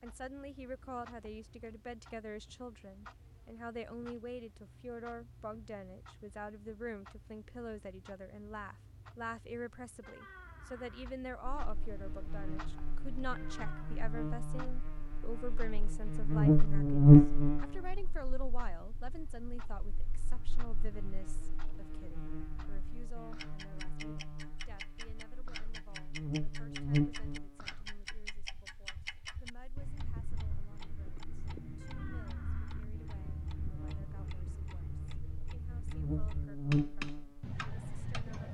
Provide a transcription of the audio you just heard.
And suddenly he recalled how they used to go to bed together as children, and how they only waited till Fyodor Bogdanich was out of the room to fling pillows at each other and laugh irrepressibly, so that even their awe of Fyodor Bogdanich could not check the effervescing, overbrimming sense of life and happiness. After writing for a little while, Levin suddenly thought with exceptional vividness of Kitty, her refusal, and their last meeting. Death, the inevitable end of all, for the first time presented itself to him with irresistible force. The mud was impassable along the roads. 2 mills were carried away, and the weather got worse and worse. The looking house seemed full of purple and fresh.